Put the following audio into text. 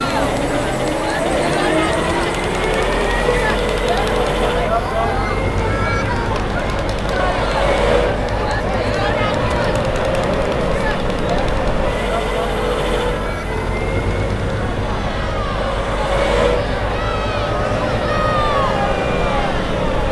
(no speech)